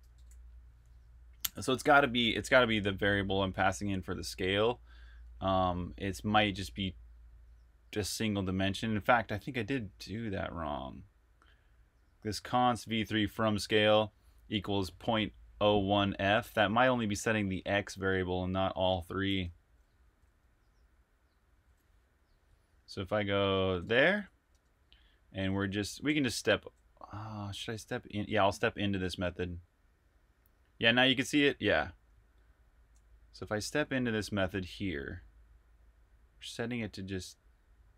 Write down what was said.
So it's got to be the variable I'm passing in for the scale. It might just be just single dimension. In fact, I think I did do that wrong. This const v3 from scale equals 0.01f. That might only be setting the x variable and not all three. So if I go there, and we can just step. Should I step in? Yeah, I'll step into this method. Yeah, now you can see it. Yeah. So if I step into this method here, we're setting it to just